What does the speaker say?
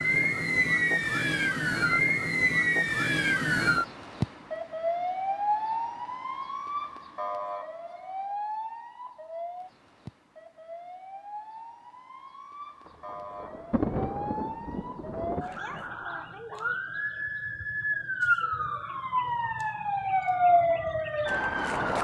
(no speech)